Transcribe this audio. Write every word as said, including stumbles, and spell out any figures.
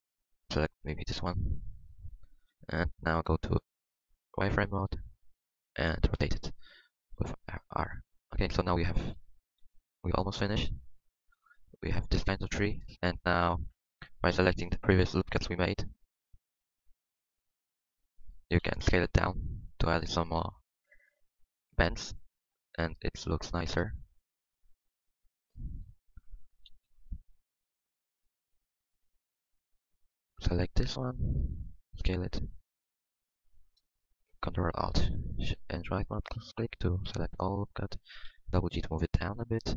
select maybe this one, and now go to wireframe mode and rotate it with R. Okay, so now we have we almost finished. We have this kind of tree, and now by selecting the previous loop cuts we made, you can scale it down to add some more bends, and it looks nicer. Select this one, scale it, Control Alt and right mouse click to select all loop cut, double G to move it down a bit,